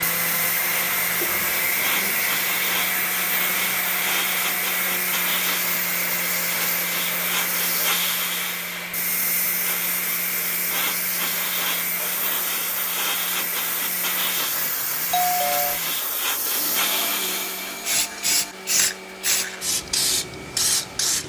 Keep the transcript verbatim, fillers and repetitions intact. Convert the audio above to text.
(no speech)